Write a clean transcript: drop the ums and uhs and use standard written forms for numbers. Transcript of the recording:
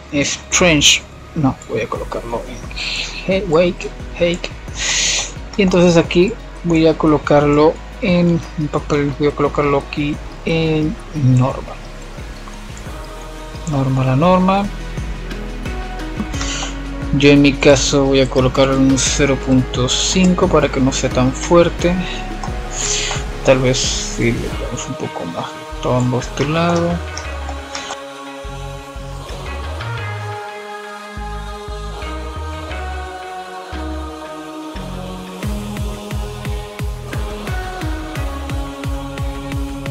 Strange. No, voy a colocarlo en Wake. Y entonces aquí voy a colocarlo en papel, voy a colocarlo aquí en normal a normal. Yo en mi caso voy a colocar un 0.5 para que no sea tan fuerte. Tal vez si le damos un poco más tombo a este lado.